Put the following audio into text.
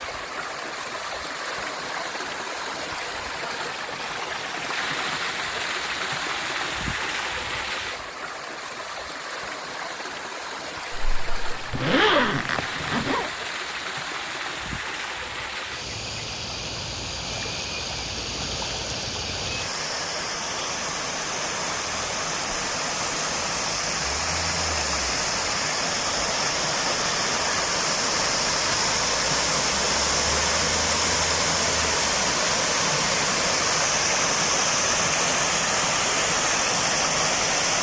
(no speech)